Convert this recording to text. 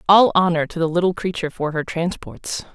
All honor to the little creature for her transports.